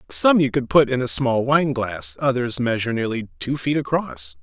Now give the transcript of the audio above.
Some you could put in a small wine glass, others measure nearly 2 feet across.